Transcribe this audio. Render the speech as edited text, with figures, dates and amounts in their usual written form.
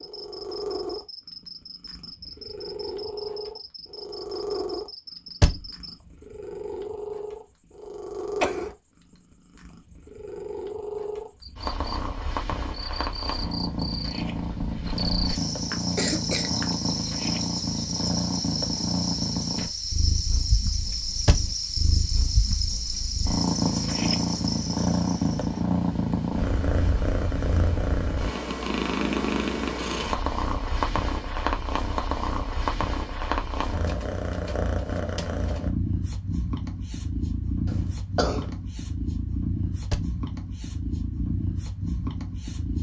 (no speech)